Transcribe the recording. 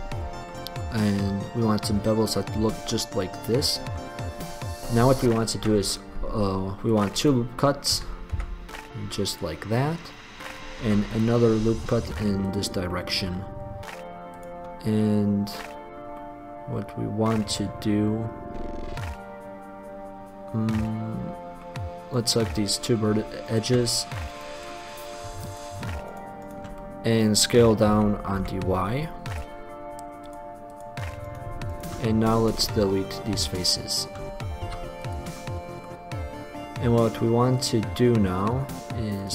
and we want some bevels that look just like this. Now what we want to do is we want 2 loop cuts just like that, and another loop cut in this direction. And what we want to do, let's select these 2 bird edges and scale down on the Y. And now let's delete these faces. And what we want to do now is